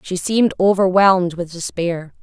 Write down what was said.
She seemed overwhelmed with despair.